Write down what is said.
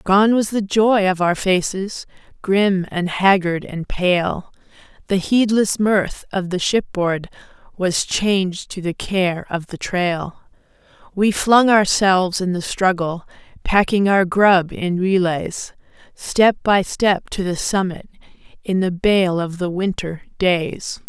Gone was the joy of our faces, grim and haggard and pale. The heedless mirth of the shipboard was changed to the care of the trail. We flung ourselves in the struggle, packing our grub in relays, step by step to the summit, in the bale of the winter days.